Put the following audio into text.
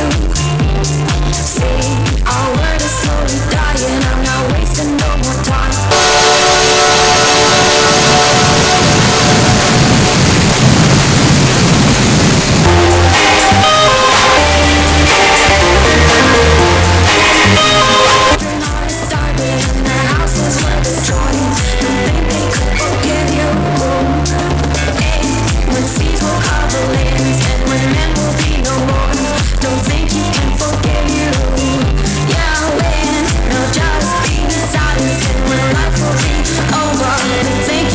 (no speech)